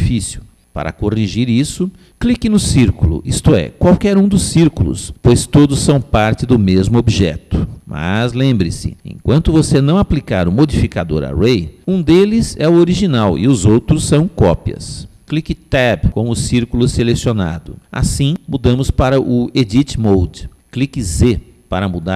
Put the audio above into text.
difícil. Para corrigir isso, clique no círculo, isto é, qualquer um dos círculos, pois todos são parte do mesmo objeto. Mas lembre-se, enquanto você não aplicar o modificador Array, um deles é o original e os outros são cópias. Clique Tab com o círculo selecionado. Assim, mudamos para o Edit Mode. Clique Z para mudar